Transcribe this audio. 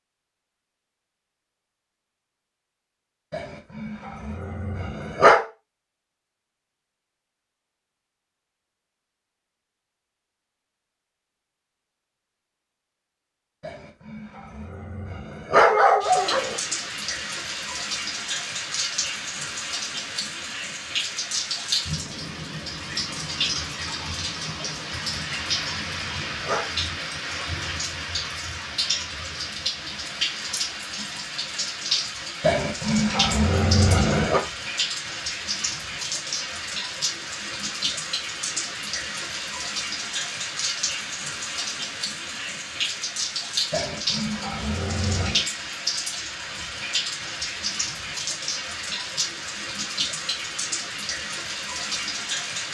(no speech)